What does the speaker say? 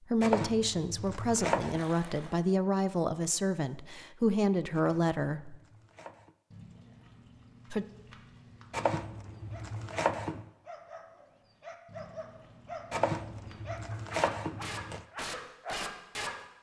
Her meditations were presently interrupted by the arrival of a servant who handed her a letter.